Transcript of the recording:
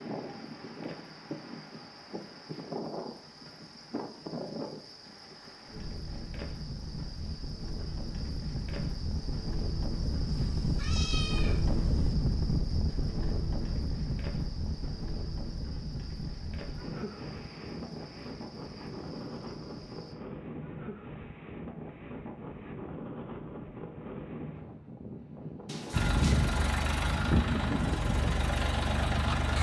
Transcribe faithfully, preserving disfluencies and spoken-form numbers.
(no speech)